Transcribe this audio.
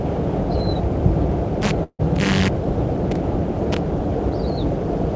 (no speech)